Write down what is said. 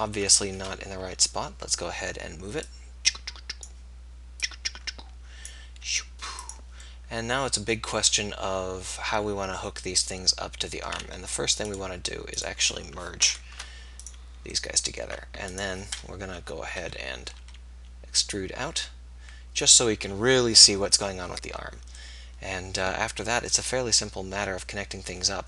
obviously not in the right spot. Let's go ahead and move it. And now it's a big question of how we want to hook these things up to the arm. And the first thing we want to do is actually merge these guys together. And then we're going to go ahead and extrude out, just so we can really see what's going on with the arm. And after that, it's a fairly simple matter of connecting things up.